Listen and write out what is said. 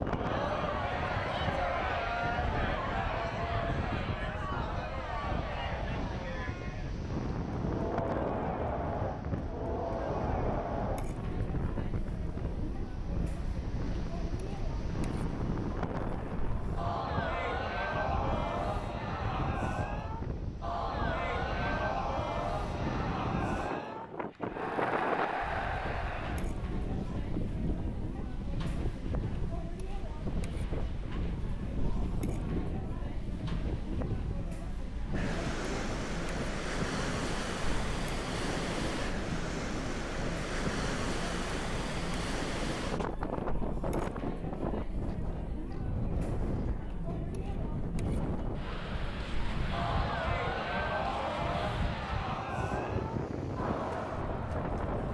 (no speech)